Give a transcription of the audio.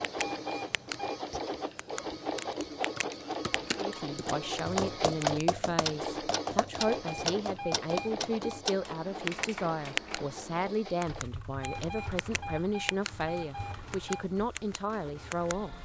By showing it in a new phase. Such hope as he had been able to distill out of his desire was sadly dampened by an ever-present premonition of failure, which he could not entirely throw off.